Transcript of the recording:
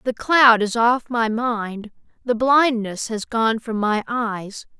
The cloud is off my mind. The blindness has gone from my eyes.